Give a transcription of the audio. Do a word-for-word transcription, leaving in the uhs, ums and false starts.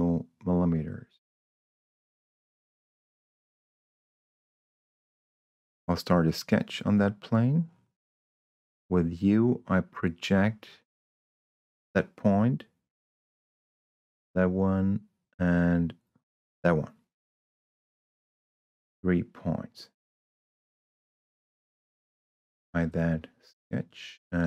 millimeters. I'll start a sketch on that plane. With U, I project that point, that one, and that one. Three points. By that sketch.